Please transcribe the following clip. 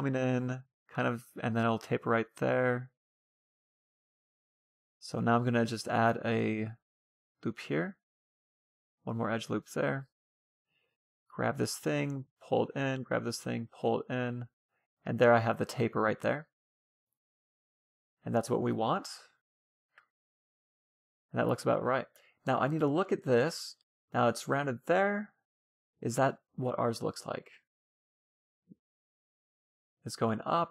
coming in kind of, and then it'll taper right there. So now I'm going to just add a loop here. One more edge loop there. Grab this thing, pull it in, grab this thing, pull it in, and there I have the taper right there. And that's what we want. And that looks about right. Now I need to look at this. Now it's rounded there. Is that what ours looks like? It's going up.